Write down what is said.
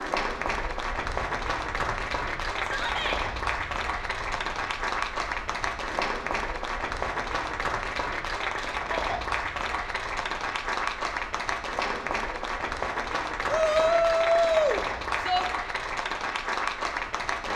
(no speech)